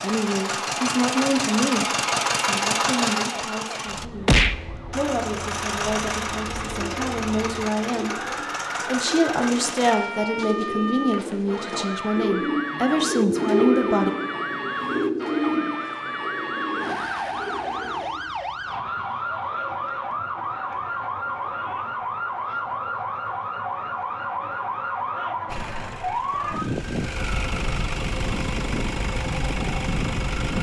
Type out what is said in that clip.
Anyway, he's not known to me. I'm acting on the house completely. Nobody is aware that the Countess Santana knows who I am, and she'll understand that it may be convenient for me to change my name. Ever since finding the body.